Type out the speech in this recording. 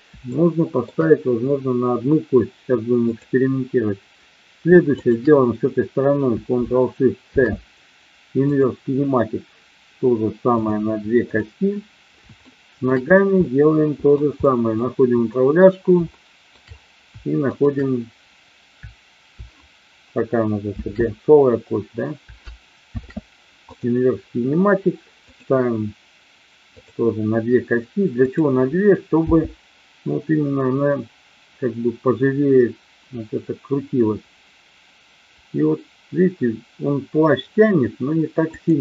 Можно поставить, возможно, на одну кость. Сейчас будем экспериментировать. Следующее сделаем с этой стороной. Ctrl-Shift-C. Inverse Kinematic. То же самое на 2 кости. С ногами делаем то же самое. Находим управляшку. И находим... Какая называется? Берцовая кость, да? Inverse Kinematic. Ставим тоже на 2 кости. Для чего на 2? Чтобы вот именно она как бы поживее вот это крутилось. И вот видите, он плащ тянет, но не так сильно.